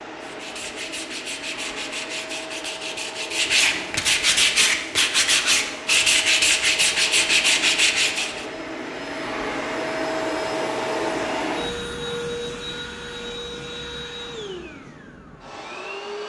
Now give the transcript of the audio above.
(no speech)